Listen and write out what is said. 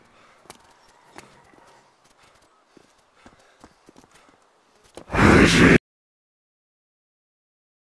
(no speech)